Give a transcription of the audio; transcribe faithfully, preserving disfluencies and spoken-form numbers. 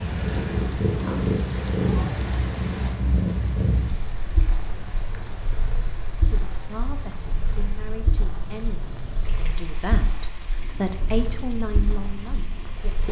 It is far better to be married to any one than do that, that eight or nine long months yet